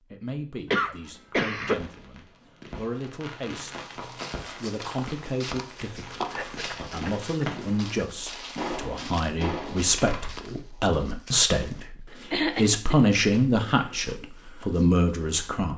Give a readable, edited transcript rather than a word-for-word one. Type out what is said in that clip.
It may be these great gentlemen were a little hasty with a complicated difficulty, and not a little unjust to a highly respectable element. State is punishing the hatchet for the murderer's crime.